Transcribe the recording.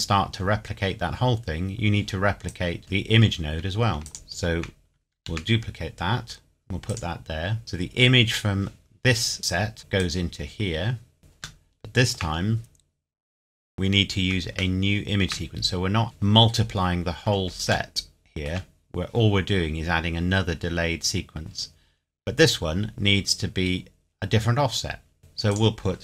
start to replicate that whole thing, you need to replicate the image node as well. So we'll duplicate that. We'll put that there. So the image from this set goes into here. But this time, we need to use a new image sequence. So we're not multiplying the whole set here. All we're doing is adding another delayed sequence. But this one needs to be a different offset. So we'll put